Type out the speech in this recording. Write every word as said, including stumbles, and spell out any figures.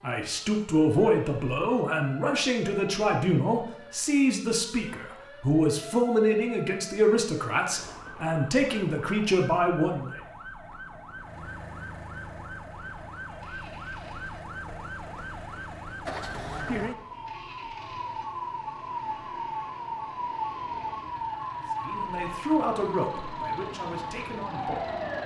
I stooped to avoid the blow and, rushing to the tribunal, seized the speaker, who was fulminating against the aristocrats and taking the creature by one leg. Here. They threw out a rope by which I was taken on board.